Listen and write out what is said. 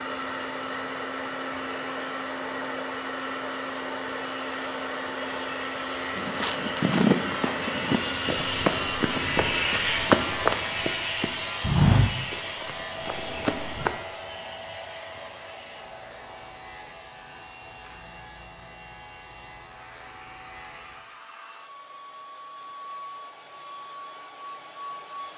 (no speech)